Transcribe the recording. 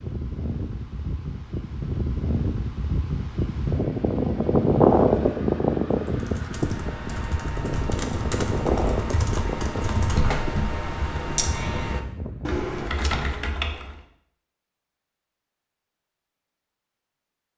(no speech)